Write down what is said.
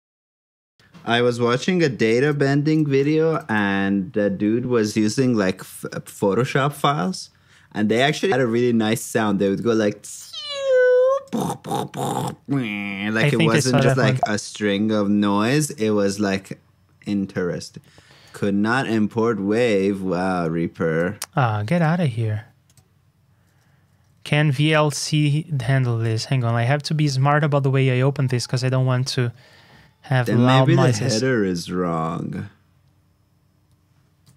I was watching a data bending video, and the dude was using like Photoshop files, and they actually had a really nice sound. They would go like it wasn't just like a string of noise. It was like interesting. Could not import Wave. Wow, Reaper. Get out of here. Can VLC handle this? Hang on, I have to be smart about the way I open this because I don't want to have loud noises. Maybe the header is wrong.